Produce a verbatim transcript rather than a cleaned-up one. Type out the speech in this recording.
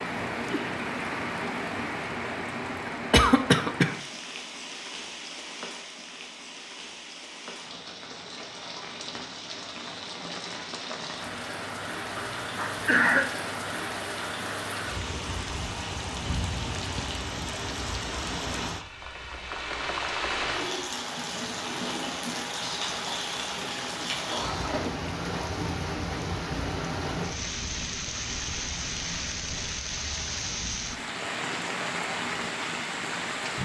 (no speech)